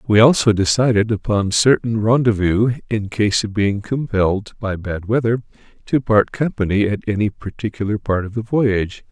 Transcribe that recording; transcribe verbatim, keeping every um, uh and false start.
We also decided upon certain rendezvous in case of being compelled by bad weather to part company at any particular part of the voyage.